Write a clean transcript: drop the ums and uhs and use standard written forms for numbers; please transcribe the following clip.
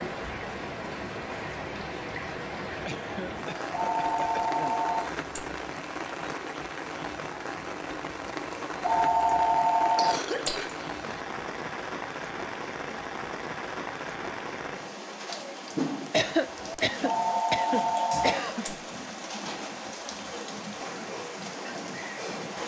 (no speech)